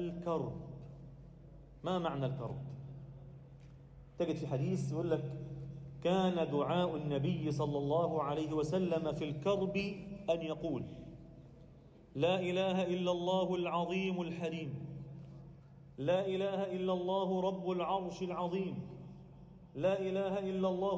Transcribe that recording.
الكرب. ما معنى الكرب؟ تجد في حديث يقول لك كان دعاء النبي صلى الله عليه وسلم في الكرب أن يقول لا إله إلا الله العظيم الحليم، لا إله إلا الله رب العرش العظيم، لا إله إلا الله